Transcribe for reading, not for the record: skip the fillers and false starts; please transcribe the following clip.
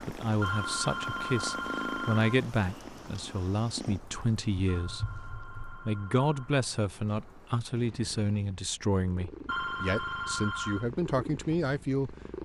But I will have such a kiss when I get back as shall last me 20 years. May God bless her for not utterly disowning and destroying me. Yet, since you have been talking to me, I feel